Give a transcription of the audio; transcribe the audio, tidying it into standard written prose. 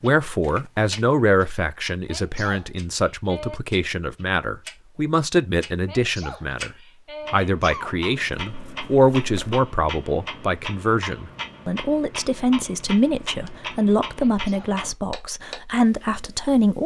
Wherefore, as no rarefaction is apparent in such multiplication of matter, we must admit an addition of matter, either by creation, or, which is more probable, by conversion. And all its defences to miniature, and lock them up in a glass box, and after turning